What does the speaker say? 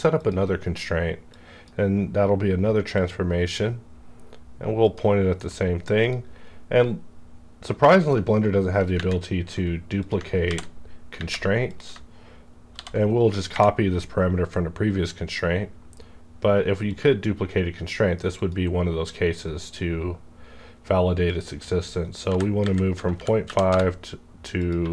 set up another constraint, and that'll be another transformation, and we'll point it at the same thing. And surprisingly, Blender doesn't have the ability to duplicate constraints, and we'll just copy this parameter from the previous constraint. But if you could duplicate a constraint, this would be one of those cases to validate its existence. So we want to move from 0.5 to